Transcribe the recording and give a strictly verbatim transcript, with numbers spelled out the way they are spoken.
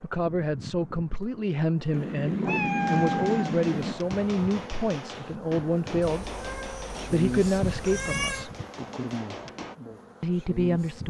Pakabra had so completely hemmed him in, and was always ready with so many new points if an old one failed, that he could not escape from us. To be understood.